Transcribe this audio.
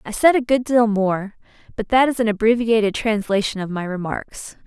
I said a good deal more, but that is an abbreviated translation of my remarks.